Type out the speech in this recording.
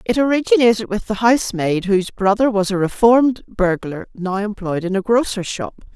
It originated with the housemaid whose brother was a reformed burglar now employed in a grocer's shop.